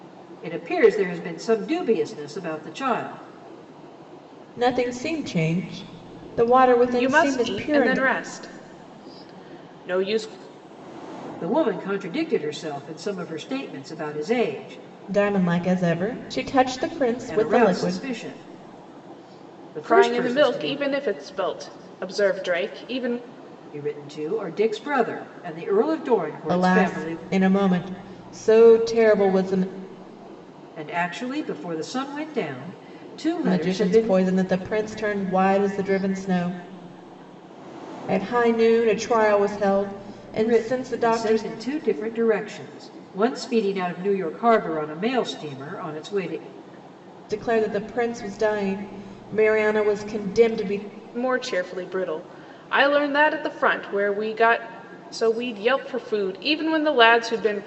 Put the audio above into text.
It appears there has been some dubiousness about the child. Nothing seemed changed. The water within seemed as pure. You must eat and then rest. No use. The woman contradicted herself in some of her statements about his age. Diamond-like as ever, she touched the prince with the liquid. Suspicion. Crying in the milk, even if it's spilt, observed Drake, even be written to are Dick's brother and the Earl of Dorincourt's family. In a moment, so terrible was the... And actually, before the sun went down, 2 letters magician's poison that the prince turned white as the driven snow. At high noon, a trial was held, and since the doctors... in 2 different directions, one speeding out of New York Harbor on a mail steamer on its way to... declared that the prince was dying. Mariana was condemned to be... more cheerfully brutal. I learned that at the front, where we got so we'd yelp for food, even when the lads who'd been